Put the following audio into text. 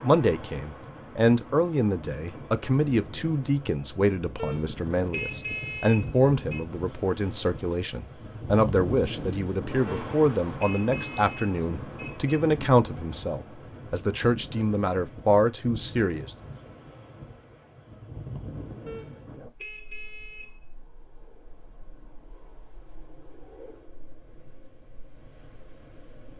Monday came, and early in the day a committee of 2 deacons waited upon Mr. Manlius, and informed him of the report in circulation, and of their wish that he would appear before them on the next afternoon to give an account of himself, as the Church deemed the matter far too serious.